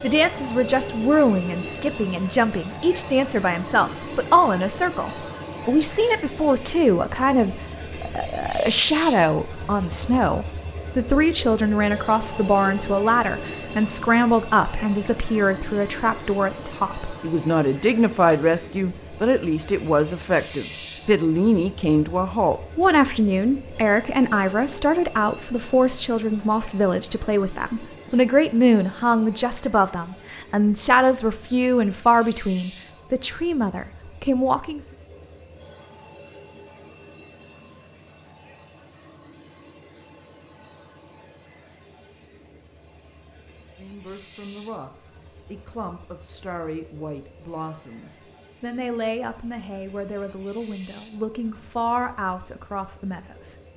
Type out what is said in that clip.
The dances were just whirling and skipping and jumping, each dancer by himself, but all in a circle. We've seen it before, too, a kind of a shadow on the snow. The 3 children ran across the barn to a ladder and scrambled up and disappeared through a trapdoor at the top. It was not a dignified rescue, but at least it was effective. Fidilini came to a halt. One afternoon, Eric and Ivra started out for the Forest Children's moss village to play with them. When the great moon hung just above them, and shadows were few and far between, the Tree Mother came walking through. Burst from the rocks, a clump of starry white blossoms. Then they lay up in the hay where there was a little window looking far out across the meadows.